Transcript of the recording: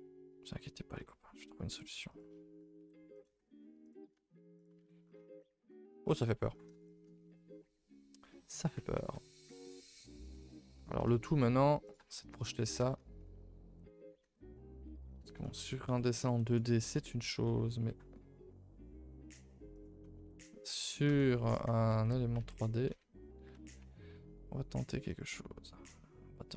Ne vous inquiétez pas les copains, je trouve une solution. Oh, ça fait peur. Ça fait peur. Alors le tout maintenant, c'est de projeter ça. Parce que bon, sur un dessin en 2D, c'est une chose, mais... sur un élément 3D, on va tenter quelque chose.